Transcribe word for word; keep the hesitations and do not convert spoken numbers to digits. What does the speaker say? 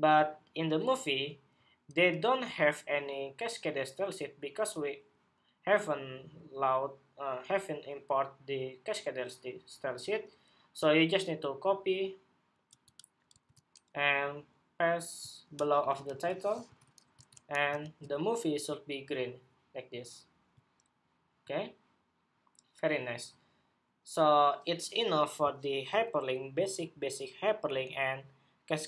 But in the movie, they don't have any cascade style sheet because we haven't allowed, uh, haven't import the cascade style sheet. So you just need to copy and paste below of the title, and the movie should be green like this. Okay, very nice. So it's enough for the hyperlink, basic basic hyperlink and cascade